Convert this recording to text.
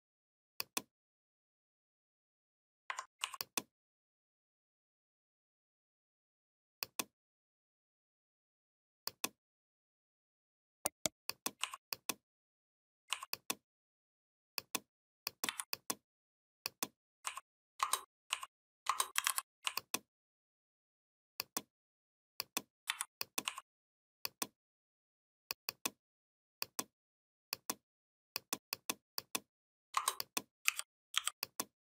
(no speech)